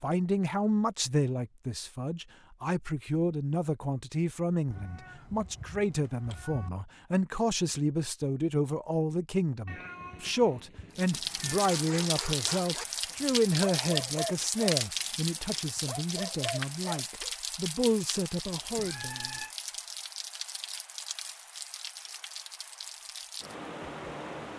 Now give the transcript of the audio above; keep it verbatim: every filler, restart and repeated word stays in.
Finding how much they liked this fudge, I procured another quantity from England, much greater than the former, and cautiously bestowed it over all the kingdom. Short, and bridling up herself, drew in her head like a snail when it touches something that it does not like. The bull set up a horrid bellow.